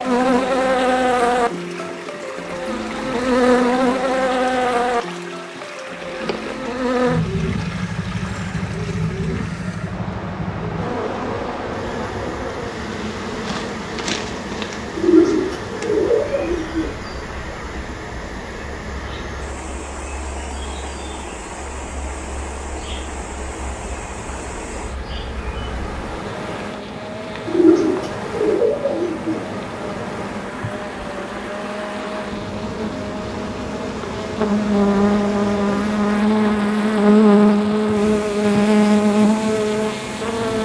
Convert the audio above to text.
(no speech)